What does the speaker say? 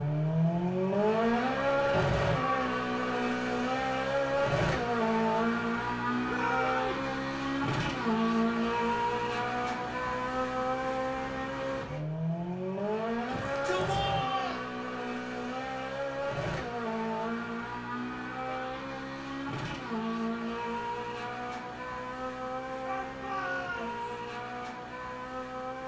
(no speech)